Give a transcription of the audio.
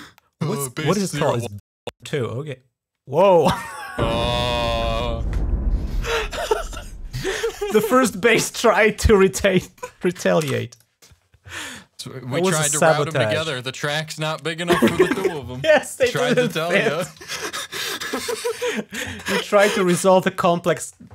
What is it called? It's 2. Okay. Whoa. The first base tried to retaliate. So we tried to route them together. The track's not big enough for the 2 of them. Yes, they tried to tell you. We tried to resolve the complex